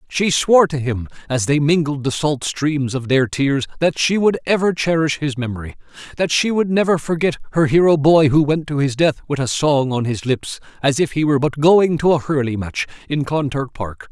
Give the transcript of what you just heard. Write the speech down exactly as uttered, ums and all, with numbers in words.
She swore to him, as they mingled the salt streams of their tears, that she would ever cherish his memory, that she would never forget her hero boy who went to his death with a song on his lips, as if he were but going to a hurley match in Clontarf Park.